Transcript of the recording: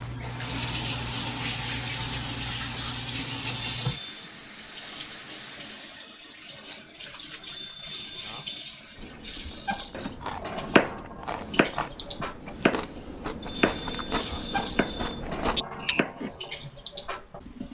(no speech)